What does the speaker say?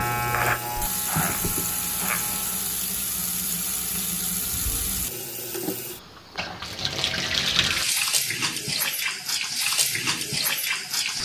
(no speech)